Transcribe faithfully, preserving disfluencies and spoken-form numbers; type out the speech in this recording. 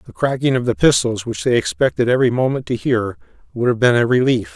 The cracking of the pistols, which they expected every moment to hear, would have been a relief.